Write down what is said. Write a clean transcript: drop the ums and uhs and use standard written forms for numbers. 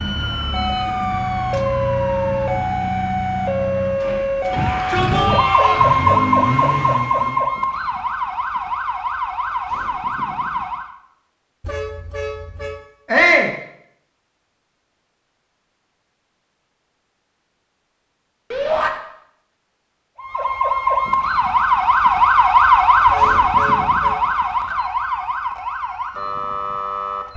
(no speech)